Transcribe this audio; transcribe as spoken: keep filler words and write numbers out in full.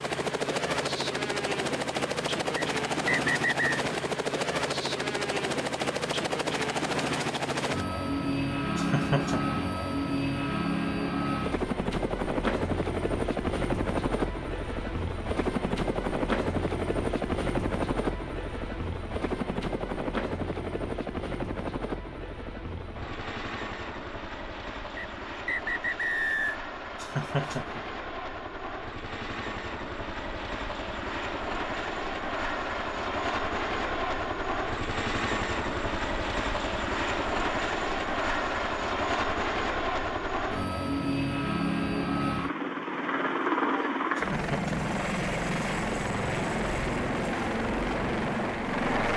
(no speech)